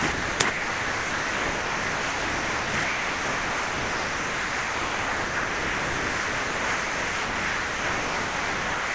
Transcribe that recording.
(no speech)